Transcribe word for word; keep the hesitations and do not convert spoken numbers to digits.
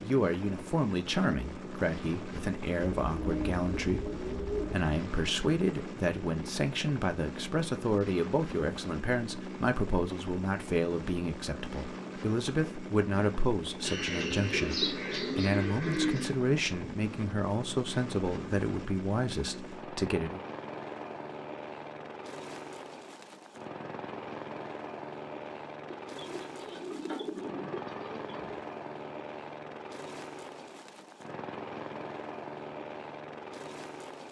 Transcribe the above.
"You are uniformly charming," cried he, with an air of awkward gallantry, "and I am persuaded that when sanctioned by the express authority of both your excellent parents, my proposals will not fail of being acceptable." Elizabeth would not oppose such an injunction, and at a moment's consideration, making her also sensible that it would be wisest to get it.